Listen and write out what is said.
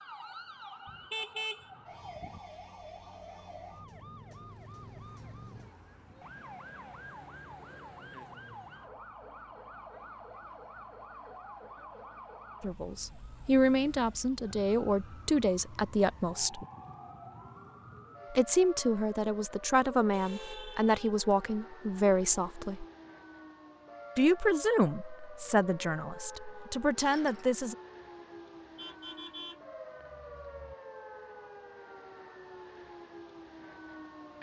Intervals. He remained absent a day or 2 days at the utmost. It seemed to her that it was the tread of a man, and that he was walking very softly. "Do you presume," said the journalist, "to pretend that this is..."